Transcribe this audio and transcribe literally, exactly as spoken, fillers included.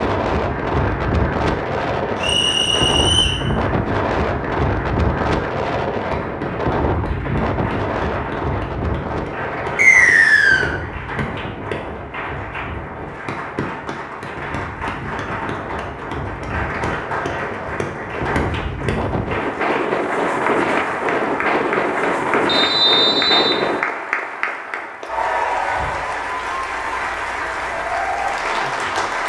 (no speech)